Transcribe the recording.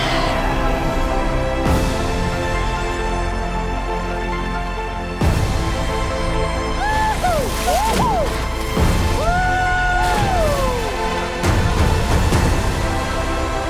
(no speech)